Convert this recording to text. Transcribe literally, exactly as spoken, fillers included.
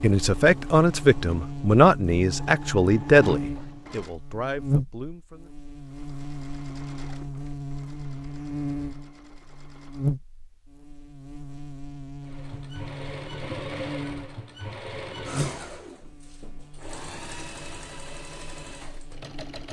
In its effect on its victim, monotony is actually deadly. It will drive the bloom from the...